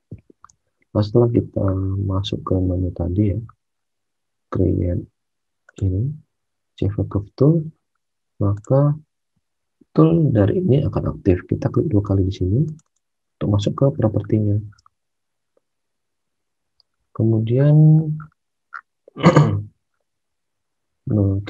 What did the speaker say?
Nah, setelah kita masuk ke menu tadi ya, create ini JavaCurve tool, maka tool dari ini akan aktif. Kita klik 2 kali di sini untuk masuk ke propertinya. Kemudian